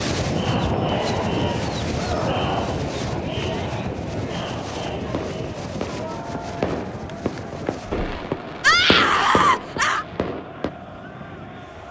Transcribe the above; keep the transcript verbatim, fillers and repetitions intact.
(no speech)